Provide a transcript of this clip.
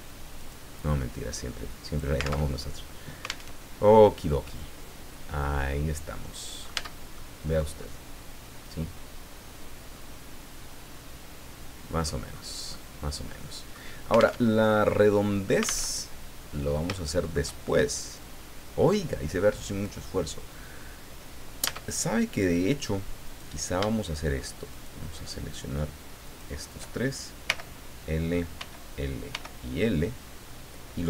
No, mentira, siempre la dejamos nosotros. Okidoki. Ahí estamos. Vea usted. ¿Sí? Más o menos. Ahora, la redondez lo vamos a hacer después. Oiga, hice verso sin mucho esfuerzo. Sabe que de hecho, quizá vamos a hacer esto. Vamos a seleccionar estos tres. L, L y L. Y